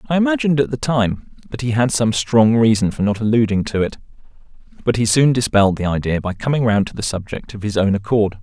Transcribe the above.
I imagined at the time that he had some strong reason for not alluding to it, but he soon dispelled the idea by coming round to the subject of his own accord.